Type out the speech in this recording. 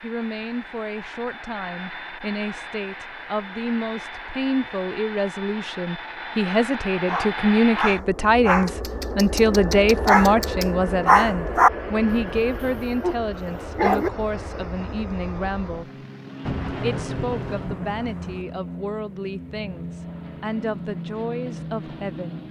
He remained for a short time in a state of the most painful irresolution. He hesitated to communicate the tidings until the day for marching was at hand, when he gave her the intelligence in the course of an evening ramble. It spoke of the vanity of worldly things and of the joys of heaven.